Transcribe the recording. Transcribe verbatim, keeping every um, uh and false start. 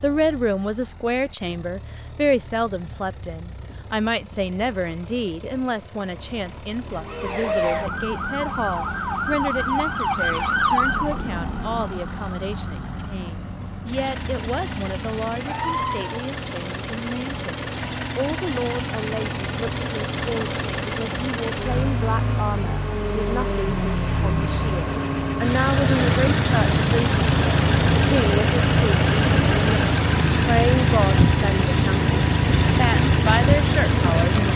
The Red Room was a square chamber, very seldom slept in. I might say never, indeed, unless when a chance influx of visitors at Gateshead Hall rendered it necessary to turn to account all the accommodation it contained. Yet it was one of the largest and stateliest chambers in the mansion. All the lords and ladies looked at him scornfully because he wore plain black armour with knuckles pieced upon his shield. And now within the great church of Winchester, the king was his priest in morning and night, praying God to send the champion. That, by their shirt collars and